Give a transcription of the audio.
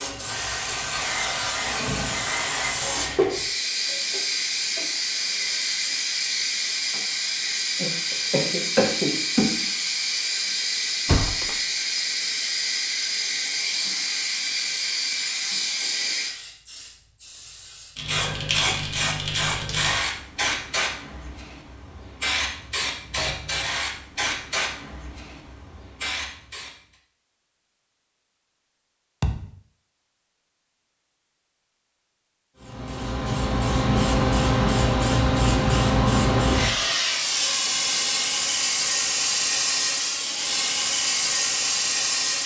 (no speech)